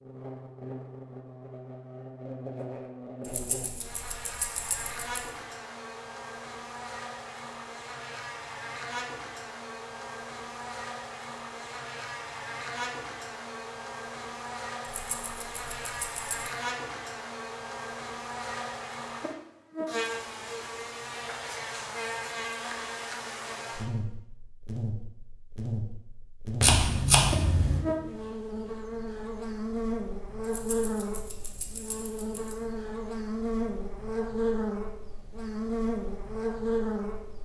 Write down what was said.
(no speech)